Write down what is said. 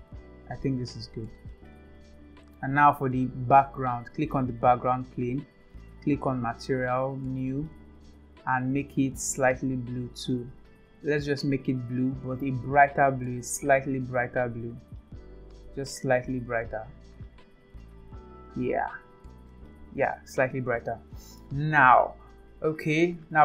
I think this is good. And now for the background, click on the background plane, click on material, new, and make it slightly blue too. Let's just make it blue, but a brighter blue, slightly brighter blue, just slightly brighter. Yeah, slightly brighter. Now, okay, now